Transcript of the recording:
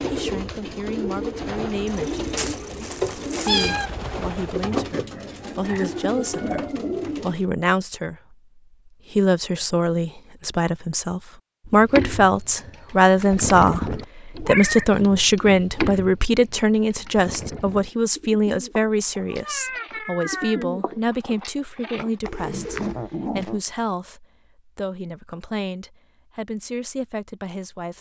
He shrank from hearing Margaret's very name mentioned. He, while he blamed her, while he was jealous of her, while he renounced her, he loved her sorely, in spite of himself. Margaret felt, rather than saw, that Mr. Thornton was chagrined by the repeated turning into jest of what he was feeling as very serious, always feeble, now became too frequently depressed, and whose health, though he never complained, had been seriously affected by his wife's